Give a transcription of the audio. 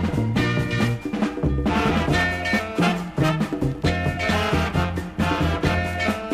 (no speech)